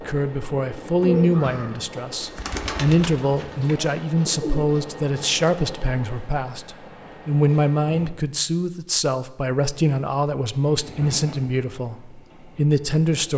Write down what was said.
occurred before I fully knew my own distress, an interval in which I even supposed that its sharpest pangs were past, and when my mind could soothe itself by resting on all that was most innocent and beautiful. In the tender story